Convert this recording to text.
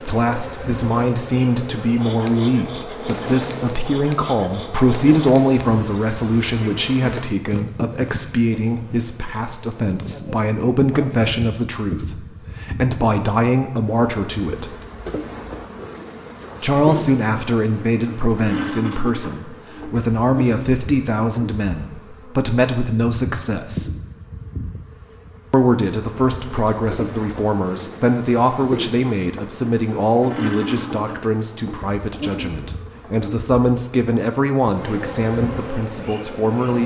At last his mind seemed to be more relieved, but this appearing calm proceeded only from the resolution which he had taken of expiating his past offense by an open confession of the truth, and by dying a martyr to it. Charles soon after invaded Provence in person, with an army of 50,000 men, but met with no success. Forwarded the first progress of the reformers, then the offer which they made of submitting all religious doctrines to private judgment, and the summons given every one to examine the principles formerly